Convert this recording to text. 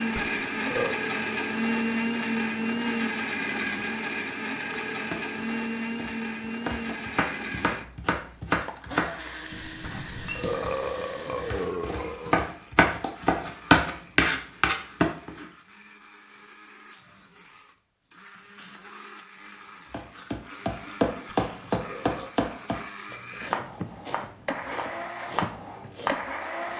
(no speech)